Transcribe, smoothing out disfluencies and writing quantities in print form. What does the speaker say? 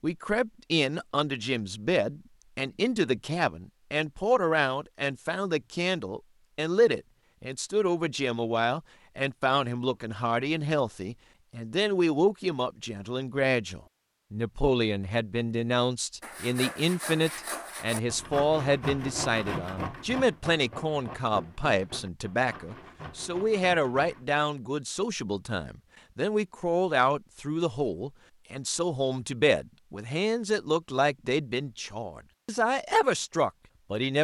We crept in under Jim's bed and into the cabin and poured around and found the candle and lit it and stood over Jim a while and found him looking hearty and healthy, and then we woke him up gentle and gradual. Napoleon had been denounced in the infinite, and his fall had been decided on. Jim had plenty corncob pipes and tobacco, so we had a right-down good sociable time. Then we crawled out through the hole, and so home to bed, with hands that looked like they'd been chawed. As I ever struck, but he never